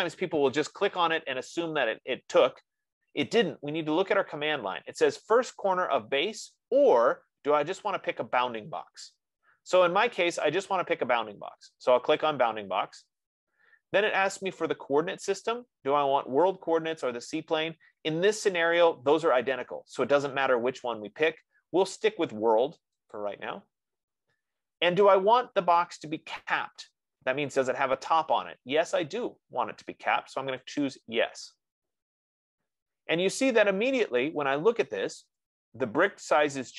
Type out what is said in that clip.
people will just click on it and assume that it took. It didn't. We need to look at our command line. It says first corner of base, or do I just want to pick a bounding box? So in my case, I just want to pick a bounding box. So I'll click on bounding box. Then it asks me for the coordinate system. Do I want world coordinates or the C-plane? In this scenario, those are identical. So it doesn't matter which one we pick. We'll stick with world for right now. And do I want the box to be capped? That means, does it have a top on it? Yes, I do want it to be capped. So I'm going to choose yes. And you see that immediately when I look at this, the brick sizes